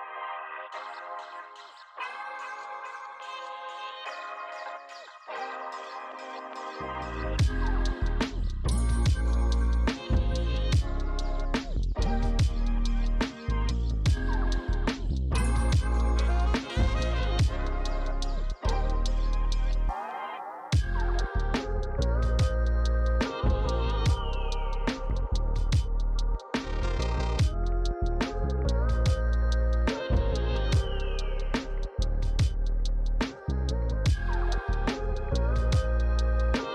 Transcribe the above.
(no speech)